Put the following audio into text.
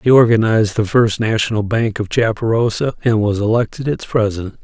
He organized the First National Bank of Chaparosa and was elected its president.